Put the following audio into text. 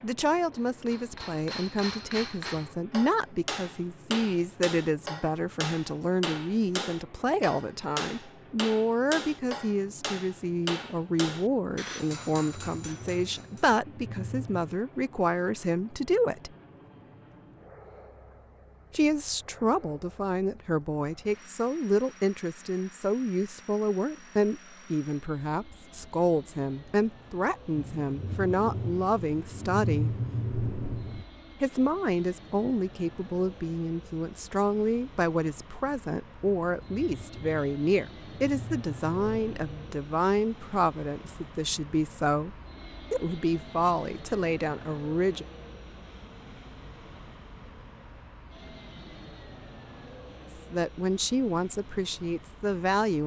The child must leave his play and come to take his lesson, not because he sees that it is better for him to learn to read than to play all the time, nor because he is to receive a reward in the form of compensation, but because his mother requires him to do it. She is troubled to find that her boy takes so little interest in so useful a work, and even perhaps scolds him and threatens him for not loving study. His mind is only capable of being influenced strongly by what is present, or at least very near. It is the design of divine providence that this should be so. It would be folly to lay down a rigid that when she once appreciates the value